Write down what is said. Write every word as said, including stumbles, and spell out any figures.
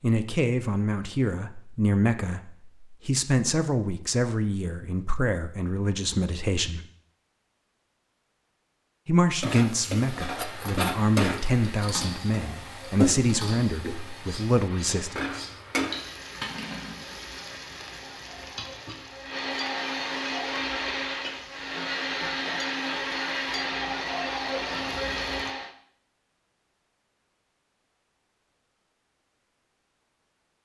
In a cave on Mount Hira, near Mecca, he spent several weeks every year in prayer and religious meditation. He marched against Mecca with an army of ten thousand men, and the city surrendered with little resistance.